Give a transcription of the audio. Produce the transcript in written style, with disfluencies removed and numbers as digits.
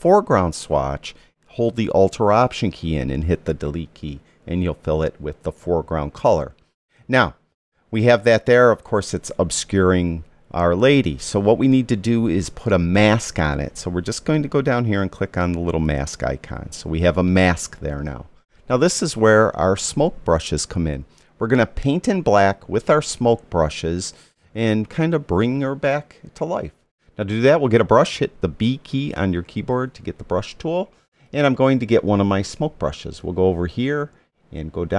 foreground swatch, hold the Alt or Option key in and hit the Delete key, and you'll fill it with the foreground color. Now, we have that there. Of course, it's obscuring Our Lady. So what we need to do is put a mask on it. So we're just going to go down here and click on the little mask icon. So we have a mask there now. Now this is where our smoke brushes come in. We're going to paint in black with our smoke brushes and kind of bring her back to life. Now to do that, we'll get a brush, hit the B key on your keyboard to get the brush tool. And I'm going to get one of my smoke brushes. We'll go over here and go down